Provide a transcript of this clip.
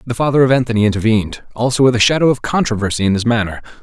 The father of Anthony intervened, also with a shadow of controversy in his manner,